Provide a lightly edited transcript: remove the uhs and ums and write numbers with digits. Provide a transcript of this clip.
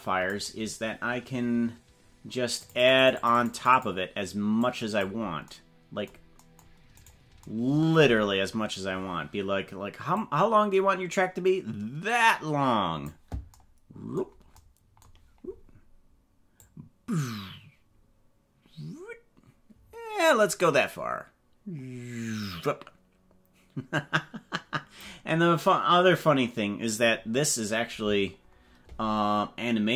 modifiers is that I can just add on top of it as much as I want. Like, literally as much as I want. Be like how long do you want your track to be? That long. Yeah, let's go that far. And the other funny thing is that this is actually animation.